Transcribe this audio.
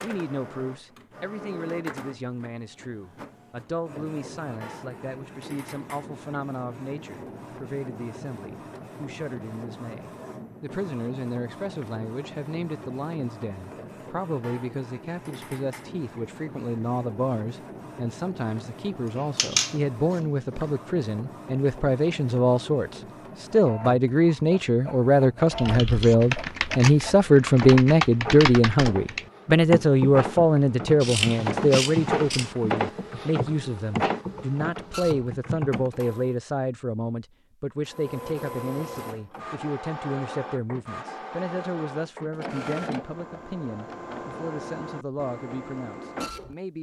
We need no proofs. Everything related to this young man is true. A dull, gloomy silence, like that which precedes some awful phenomena of nature, pervaded the assembly, who shuddered in dismay. The prisoners, in their expressive language, have named it the Lion's Den, probably because the captives possess teeth which frequently gnaw the bars, and sometimes the keepers also. He had borne with a public prison, and with privations of all sorts. Still, by degrees nature, or rather custom, had prevailed, and he suffered from being naked, dirty, and hungry. Benedetto, you are fallen into terrible hands. They are ready to open for you. Make use of them. Do not play with the thunderbolt they have laid aside for a moment, but which they can take up again instantly, if you attempt to intercept their movements. Benedetto was thus forever condemned in public opinion, before the sentence of the law could be pronounced. Maybe